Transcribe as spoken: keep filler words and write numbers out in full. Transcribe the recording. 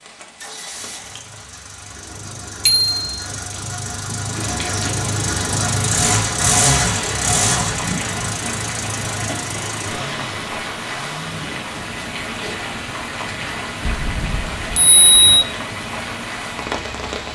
(no speech)